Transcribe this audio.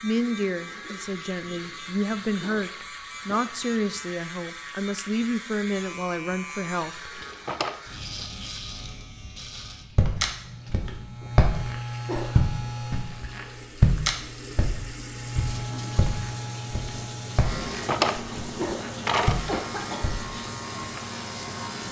"Min dear," it said gently, "you have been hurt. Not seriously, I hope. I must leave you for a minute while I run for help."